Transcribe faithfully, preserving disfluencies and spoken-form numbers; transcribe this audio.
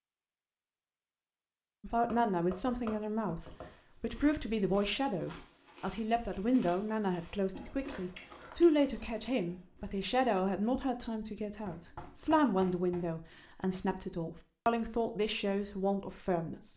thought Nanna with something at her mouth, which proved to be the boy's shadow. As he leapt at the window, Nanna had closed it quickly, too late to catch him, but his shadow had not had time to get out. Slam went the window and snapped it off. Darling thought this showed want of firmness.